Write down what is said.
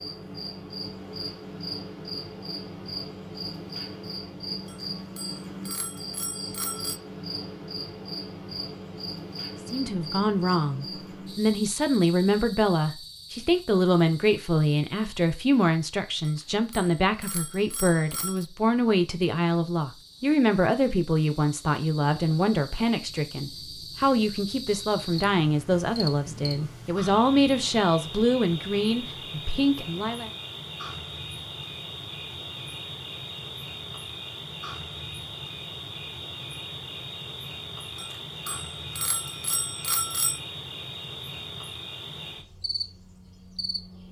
Seemed to have gone wrong. And then he suddenly remembered Bella. She thanked the little men gratefully, and after a few more instructions, jumped on the back of her great bird and was borne away to the Isle of Loch. You remember other people you once thought you loved and wonder, panic-stricken, how you can keep this love from dying as those other loves did. It was all made of shells, blue and green and pink and lilac.